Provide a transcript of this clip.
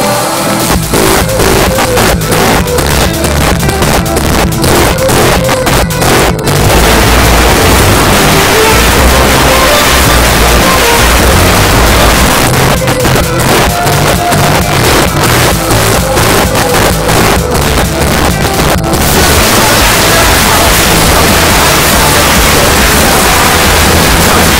(no speech)